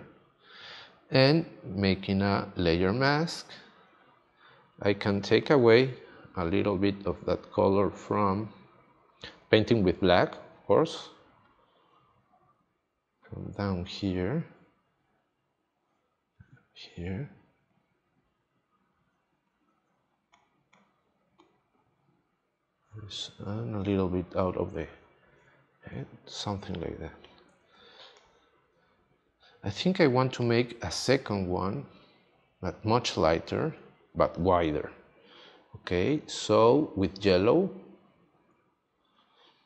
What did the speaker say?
And making a layer mask, I can take away a little bit of that color from painting with black, of course. From down here, here. And a little bit out of the head, something like that. I think I want to make a second one, but much lighter, but wider. Okay, so with yellow,